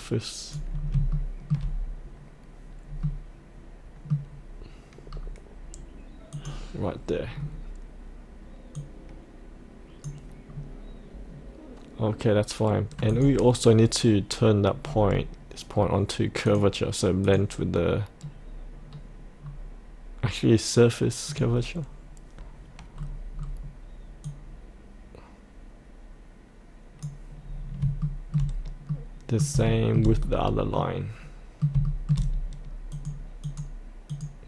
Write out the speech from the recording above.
Office. Right there. Okay, that's fine. And we also need to turn that point, this point, onto curvature, so blend with the actually surface curvature. The same with the other line.